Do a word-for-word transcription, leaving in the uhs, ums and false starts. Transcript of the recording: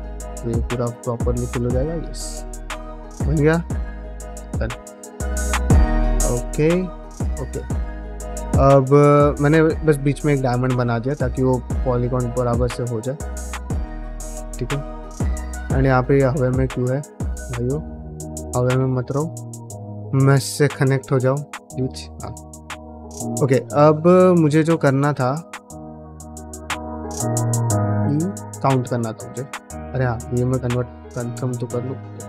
तो ये पूरा प्रॉपरली फिल हो जाएगा। यस बन गया, डन। ओके ओके, अब मैंने बस बीच में एक डायमंड बना दिया ताकि वो पॉलीगॉन बराबर से हो जाए, ठीक है। एंड यहाँ पे हवे में क्यों है भाइयों, हवे में मत रहो, मैं से कनेक्ट हो जाओ प्लीज। हाँ ओके, अब मुझे जो करना था, काउंट करना था मुझे। अरे हाँ, ये मैं कन्वर्ट कंफर्म तो कर लूँ।